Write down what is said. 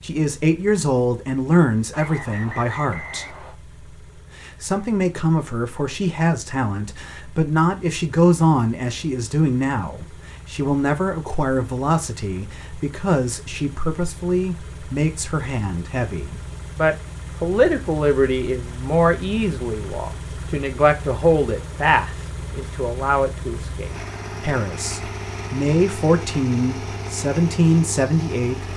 She is 8 years old and learns everything by heart. Something may come of her, for she has talent, but not if she goes on as she is doing now. She will never acquire velocity because she purposefully makes her hand heavy. But political liberty is more easily lost. To neglect to hold it fast is to allow it to escape. Paris, May 14, 1778